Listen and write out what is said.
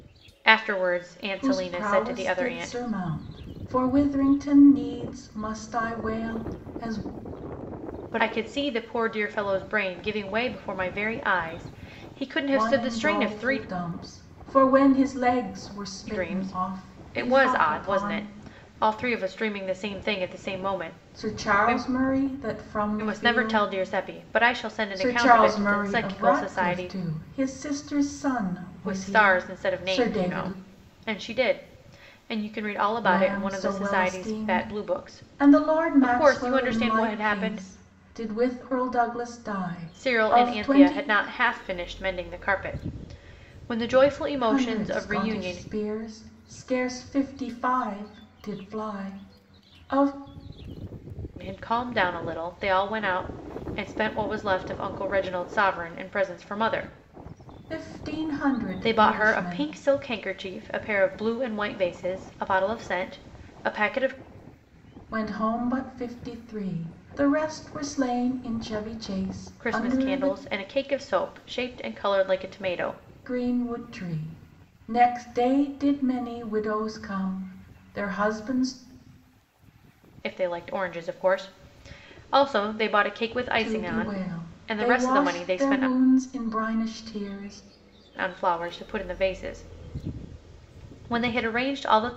Afterwards, Aunt Selina said to the other aunt, "For Witherington needs must I wail as..." But I could see the poor dear fellow's brain giving way before my very eyes. He couldn't have stood the strain of 3 dumps, for when his legs were dreams. It was odd, wasn't it? All 3 of us dreaming the same thing at the same moment. Sir Charles Murray, that from we must never tell dear Seppi, but I shall send an account of it to the Psychical Society. Too. His sister's son was with stars instead of names, you know. And she did. And you can read all about it in one of the Society's fat blue books. And the Lord Maxwell, of course, you understand what had happened. Did with Earl Douglas die. Cyril and Anthea had not half finished mending the carpet, when the joyful emotions of reunion. Spears, scarce 55 did fly. Had calmed down a little, they all went out and spent what was left of Uncle Reginald's sovereign in presents for Mother. 1,500. They bought her a pink silk handkerchief, a pair of blue and white vases, a bottle of scent, a packet of... Went home but 53. The rest were slain in Chevy Chase. Christmas candles and a cake of soap, shaped and colored like a tomato. Greenwood tree. Next day did many widows come, their husbands... If they liked oranges, of course. Also, they bought a cake with icing on, and the rest of the money they spent in brinish tears on flowers to put in the vases. When they had arranged all the